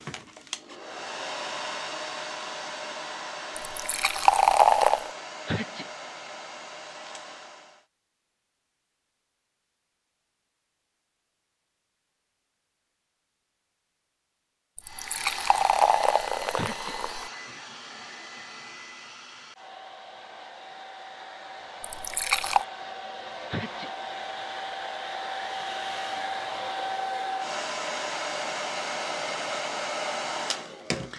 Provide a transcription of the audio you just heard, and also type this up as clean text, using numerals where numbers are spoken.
(no speech)